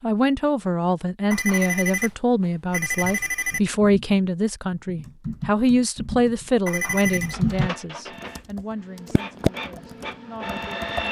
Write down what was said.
I went over all that Antonio had ever told me about his life before he came to this country, how he used to play the fiddle at weddings and dances, and wondering since he was not